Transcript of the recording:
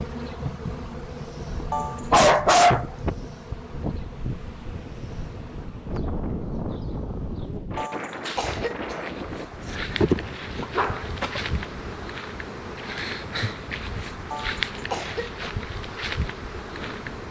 (no speech)